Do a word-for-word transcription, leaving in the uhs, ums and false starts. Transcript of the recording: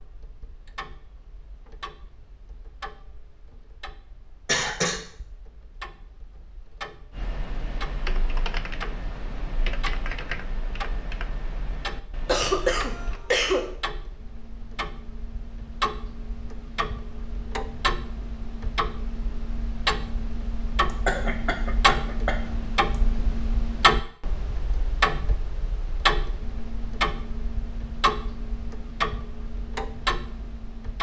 (no speech)